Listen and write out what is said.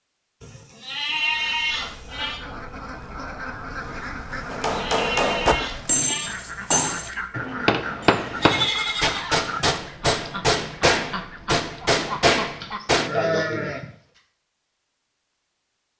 (no speech)